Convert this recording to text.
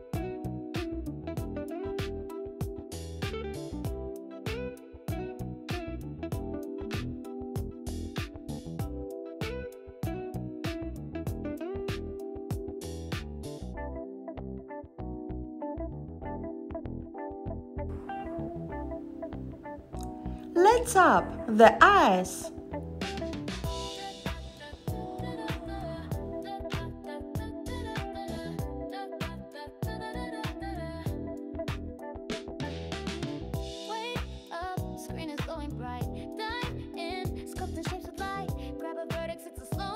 Lights up the eyes.